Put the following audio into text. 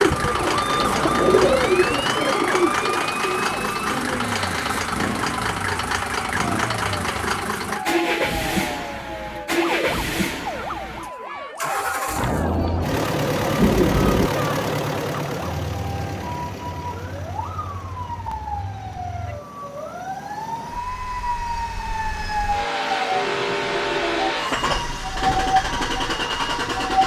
(no speech)